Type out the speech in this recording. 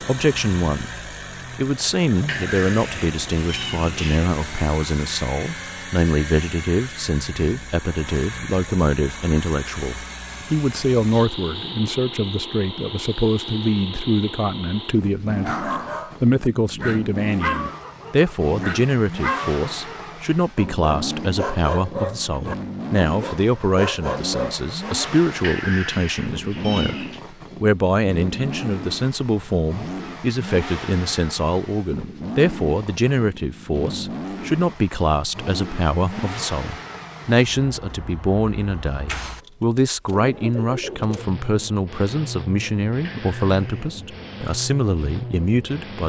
Objection 1. It would seem that there are not to be distinguished 5 genera of powers in the soul, namely vegetative, sensitive, appetitive, locomotive, and intellectual. He would sail northward in search of the strait that was supposed to lead through the continent to the Atlantic, the mythical Strait of Anian. Therefore, the generative force should not be classed as a power of the soul. Now, for the operation of the senses, a spiritual immutation is required, whereby an intention of the sensible form is effected in the sensile organ. Therefore, the generative force should not be classed as a power of the soul. Nations are to be born in a day. Will this great inrush come from personal presence of missionary or philanthropist? Are similarly immuted by